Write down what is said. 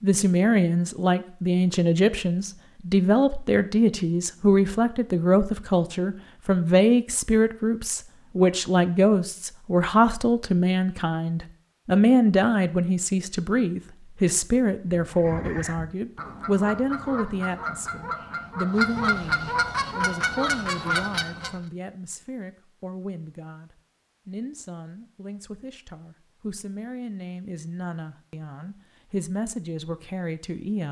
The Sumerians, like the ancient Egyptians, developed their deities who reflected the growth of culture from vague spirit groups, which, like ghosts, were hostile to mankind. A man died when he ceased to breathe. His spirit, therefore, it was argued, was identical with the atmosphere, the moving wind, and was accordingly derived from the atmospheric or wind god. Ninsun links with Ishtar, whose Sumerian name is Nana. His messages were carried to Ea,